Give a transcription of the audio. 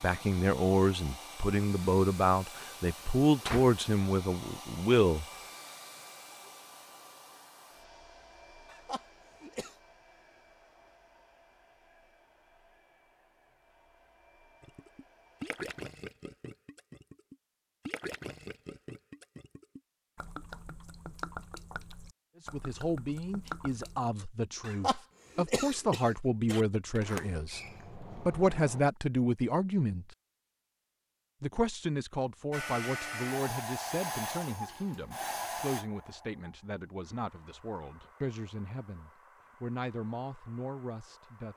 backing their oars and putting the boat about. They pulled towards him with a will. With his whole being is of the truth. Of course the heart will be where the treasure is. But what has that to do with the argument? The question is called forth by what the Lord had just said concerning his kingdom, closing with the statement that it was not of this world. Treasures in heaven, where neither moth nor rust doth